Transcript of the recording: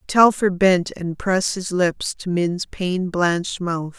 Telfer bent and pressed his lips to Min's pain-blanched mouth.